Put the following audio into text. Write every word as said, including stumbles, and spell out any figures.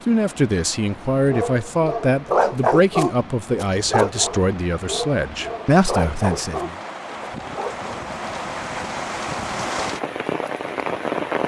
Soon after this, he inquired if I thought that the breaking up of the ice had destroyed the other sledge. Master then said,